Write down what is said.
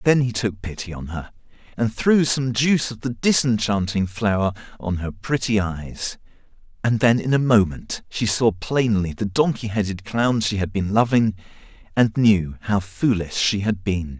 Then he took pity on her, and threw some juice of the disenchanting flower on her pretty eyes. And then in a moment she saw plainly the donkey-headed clown she had been loving, and knew how foolish she had been.